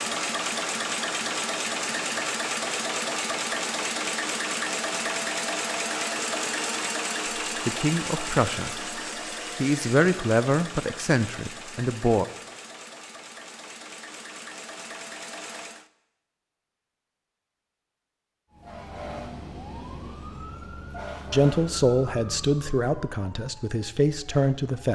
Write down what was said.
The King of Prussia. He is very clever but eccentric and a bore. Gentle Soul had stood throughout the contest with his face turned to the fence.